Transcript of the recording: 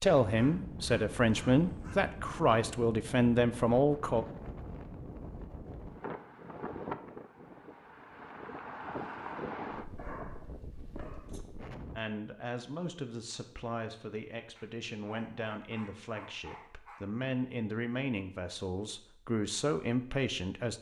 "Tell him," said a Frenchman, "that Christ will defend them from all And as most of the supplies for the expedition went down in the flagship, the men in the remaining vessels grew so impatient as